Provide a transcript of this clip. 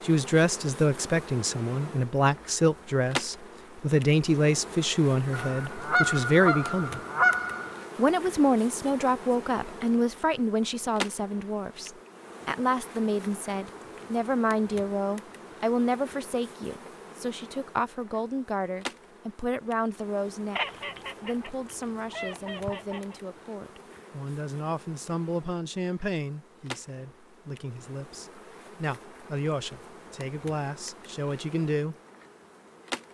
She was dressed as though expecting someone, in a black silk dress, with a dainty lace fichu on her head, which was very becoming. When it was morning, Snowdrop woke up, and was frightened when she saw the 7 dwarfs. At last the maiden said, "Never mind, dear Ro, I will never forsake you." So she took off her golden garter, and put it round the Ro's neck, then pulled some rushes and wove them into a cord. "One doesn't often stumble upon champagne," he said, licking his lips. "Now, Alyosha, take a glass, show what you can do."